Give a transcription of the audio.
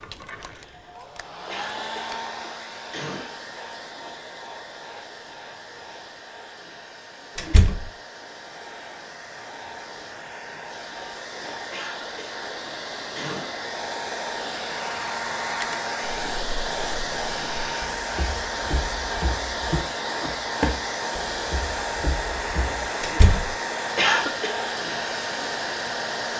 (no speech)